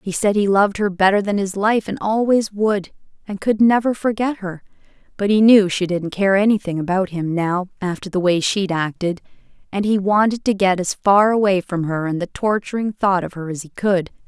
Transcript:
He said he loved her better than his life and always would, and could never forget her. But he knew she didn't care anything about him now, after the way she'd acted, and he wanted to get as far away from her and the torturing thought of her as he could.